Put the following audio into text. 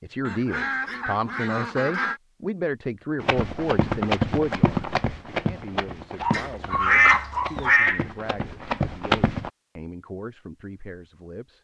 It's your deal. Thompson, I say, we'd better take 3 or 4 Fords to the next wood yard. It can't be more than 6 miles from here. 2 races in the dragger, the 8, aiming course from 3 pairs of lips.